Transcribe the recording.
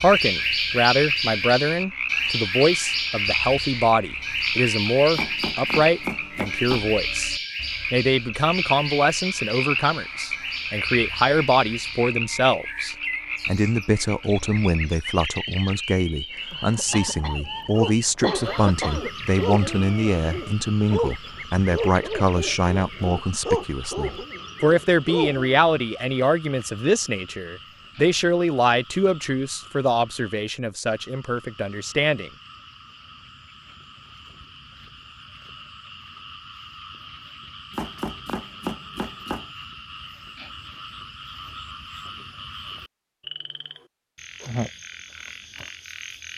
Hearken, rather, my brethren, to the voice of the healthy body. It is a more upright and pure voice. May they become convalescents and overcomers, and create higher bodies for themselves. And in the bitter autumn wind they flutter almost gaily, unceasingly, all these strips of bunting, they wanton in the air, intermingle, and their bright colours shine out more conspicuously. For if there be in reality any arguments of this nature, they surely lie too obtruse for the observation of such imperfect understanding.